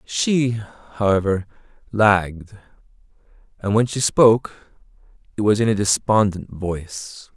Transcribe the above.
She, however, lagged, and when she spoke, it was in a despondent voice.